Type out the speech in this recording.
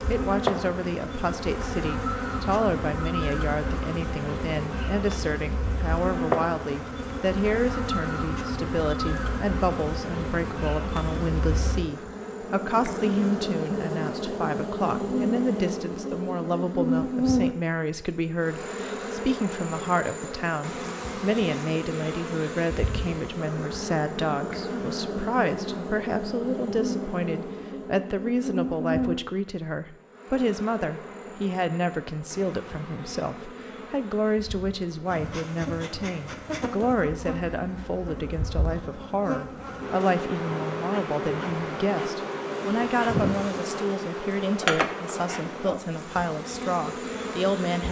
It watches over the apostate city, taller by many a yard than anything within, and asserting, however wildly, that here is eternity, stability, and bubbles unbreakable upon a windless sea. A costly hymn tune announced 5 o'clock, and in the distance the more lovable note of St. Mary's could be heard, speaking from the heart of the town. Many a maid and lady who had read that Cambridge men were sad dogs was surprised, and perhaps a little disappointed, at the reasonable life which greeted her. But his mother he had never concealed it from himself had glories to which his wife would never attain, glories that had unfolded against a life of horror, a life even more horrible than he had guessed. When I got up on one of the stools and peered into it, I saw some quilts and a pile of straw. The old man